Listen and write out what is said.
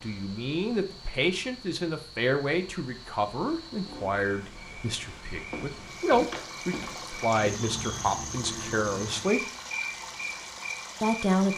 "Do you mean that the patient is in a fair way to recover?" inquired Mr. Pickwick. "No," replied Mr. Hopkins carelessly. Sat down